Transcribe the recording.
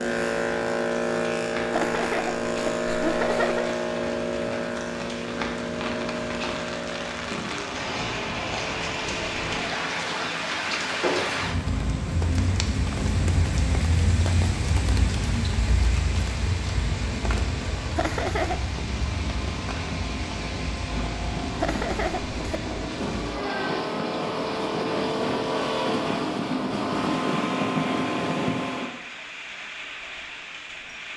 (no speech)